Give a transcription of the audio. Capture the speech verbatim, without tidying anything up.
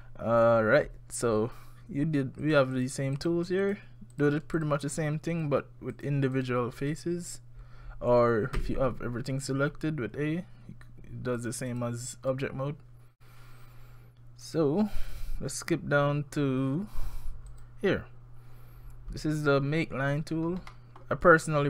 All right, so you did. We have the same tools here. Do it pretty much the same thing, but with individual faces. Or if you have everything selected with A, it does the same as object mode. So let's skip down to here. This is the make line tool. I personally